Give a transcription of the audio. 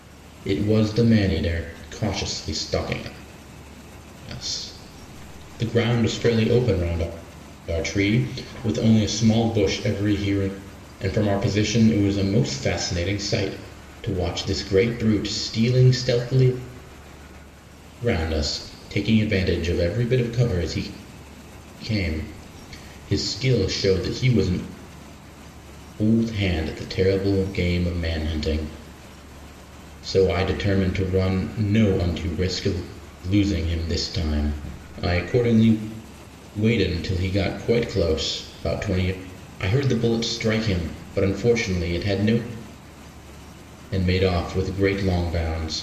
It was the man-eater cautiously stalking them. Yes. The ground was fairly open around our tree, with only a small bush every here and from our position it was a most fascinating sight to watch this great brute stealing stealthily around us, taking advantage of every bit of cover as he came. His skill showed that he was an old hand at the terrible game of manhunting. So I determined to run no undue risk of losing him this time. I accordingly waited until he got quite close, about 20. I heard the bullet strike him, but unfortunately it had no, and made off with great long bounds.